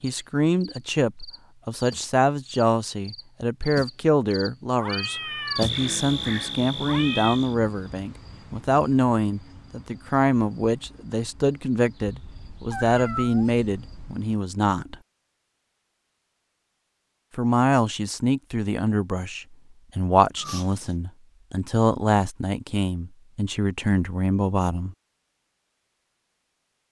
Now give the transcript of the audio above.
He screamed a chip of such savage jealousy at a pair of killdeer lovers that he sent them scampering down the river bank without knowing that the crime of which they stood convicted was that of being mated when he was not. For miles she sneaked through the underbrush and watched and listened until at last night came and she returned to Rainbow Bottom.